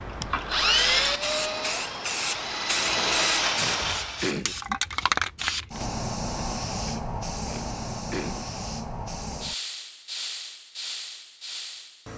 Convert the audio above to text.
(no speech)